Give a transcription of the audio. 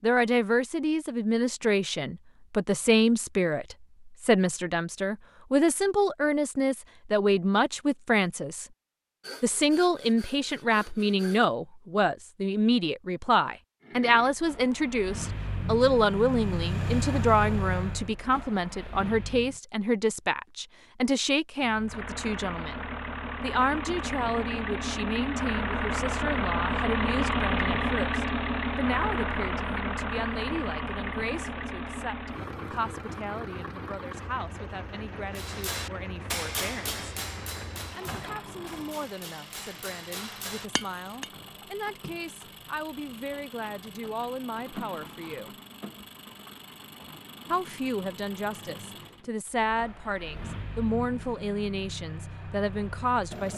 There are diversities of administration, but the same spirit," said Mr. Dempster, with a simple earnestness that weighed much with Francis. The single impatient rap meaning no was the immediate reply, and Alice was introduced, a little unwillingly, into the drawing-room to be complimented on her taste and her dispatch, and to shake hands with the two gentlemen. The armed neutrality which she maintained with her sister-in-law had amused Brandon at first, but now it appeared to him to be unladylike and ungraceful to accept hospitality in her brother's house without any gratitude or any forbearance. "And perhaps a little more than enough," said Brandon, with a smile. "In that case, I will be very glad to do all in my power for you." How few have done justice to the sad partings, the mournful alienations that have been caused by